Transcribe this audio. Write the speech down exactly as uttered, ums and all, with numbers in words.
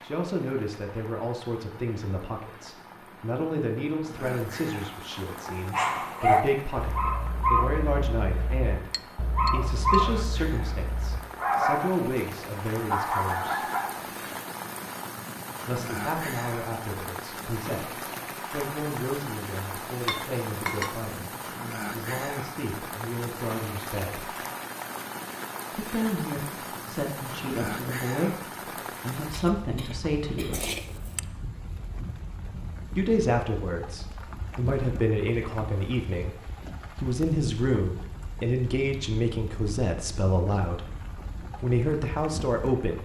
She also noticed that there were all sorts of things in the pockets. Not only the needles, thread, and scissors which she had seen, but a big pocket, a very large knife, and, a suspicious circumstance, several wigs of various colors. Less than half an hour afterwards, Cosette, who had worn rosy again before the flame of the good fire, was lying asleep on the old gardener's bed. "Sit down here," said Conchita to the boy. "I have something to say to you." A few days afterwards, it might have been at eight o'clock in the evening, he was in his room and engaged in making Cosette spell aloud, when he heard the house door open